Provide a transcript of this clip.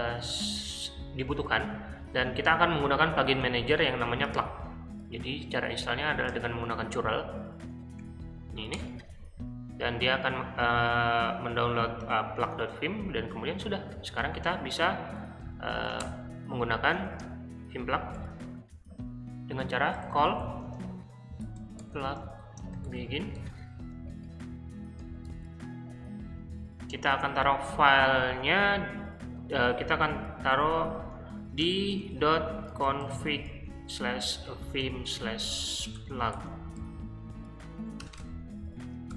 dibutuhkan, dan kita akan menggunakan plugin manager yang namanya Plug. Jadi cara installnya adalah dengan menggunakan curl ini, dan dia akan mendownload plug.vim, dan kemudian sudah, sekarang kita bisa menggunakan vim plug dengan cara call plug begin. Kita akan taruh filenya, kita akan taruh di .config/vim/plug.